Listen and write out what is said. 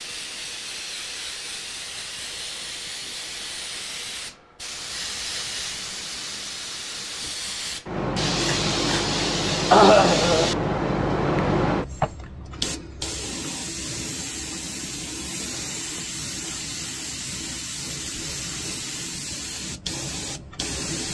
(no speech)